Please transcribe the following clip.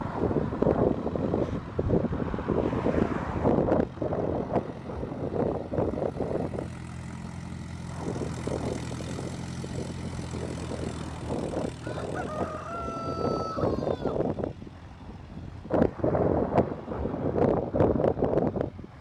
(no speech)